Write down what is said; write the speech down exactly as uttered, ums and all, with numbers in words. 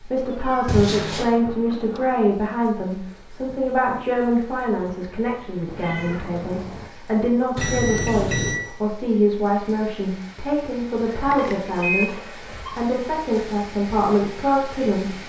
Mister Parsons explained to Mister Gray behind them something about German finances connected with gambling tables, and did not hear the voice or see his wife's motion taken for the Palliser family, and a second class compartment close to them